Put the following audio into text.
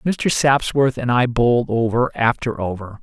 Mr. Sapsworth and I bowled over after over.